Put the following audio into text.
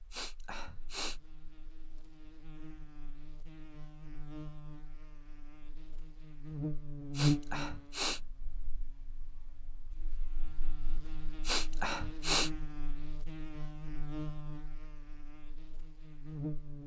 (no speech)